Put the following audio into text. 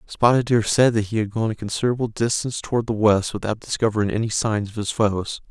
Spotted Deer said that he had gone a considerable distance toward the west without discovering any signs of his foes.